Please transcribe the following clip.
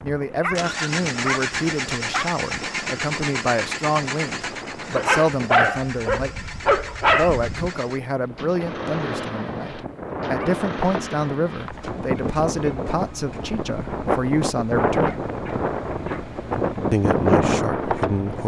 Nearly every afternoon we were treated to a shower, accompanied by a strong wind, but seldom by thunder and lightning. Though at Coca we had a brilliant thunderstorm tonight. At different points down the river, they deposited pots of chicha for use on their return. At my sharp hidden